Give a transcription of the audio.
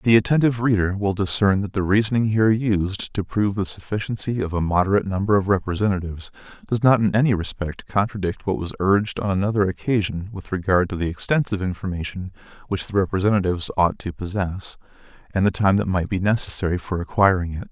The attentive reader will discern that the reasoning here used to prove the sufficiency of a moderate number of representatives does not in any respect contradict what was urged on another occasion with regard to the extensive information which the representatives ought to possess, and the time that might be necessary for acquiring it.